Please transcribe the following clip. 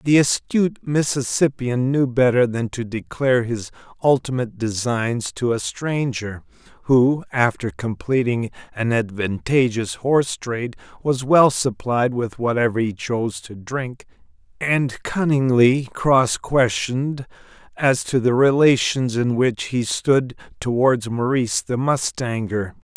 The astute Mississippian knew better than to declare his ultimate designs to a stranger, who, after completing an advantageous horse trade, was well supplied with whatever he chose to drink, and cunningly cross-questioned as to the relations in which he stood towards Maurice the mustanger.